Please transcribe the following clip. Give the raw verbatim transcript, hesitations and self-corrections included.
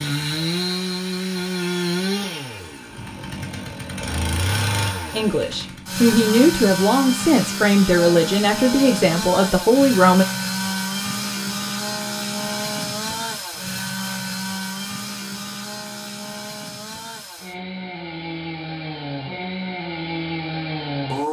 English, who he knew to have long since framed their religion after the example of the Holy Roman.